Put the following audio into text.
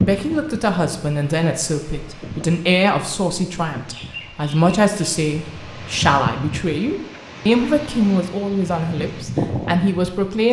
Becky looked at her husband and then at Sir Pitt with an air of saucy triumph, as much as to say, "Shall I betray you?" The name of a king was always on her lips, and he was proclaimed